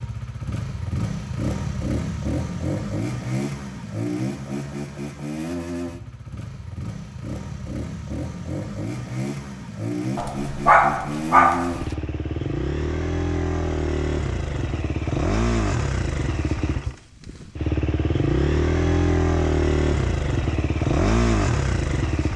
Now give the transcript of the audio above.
(no speech)